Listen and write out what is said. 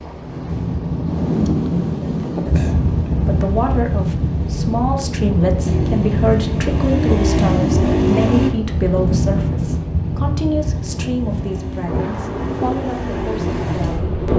But the water of small streamlets can be heard trickling through the stones many feet below the surface. Continuous stream of these fragments, followed up the course of the valley,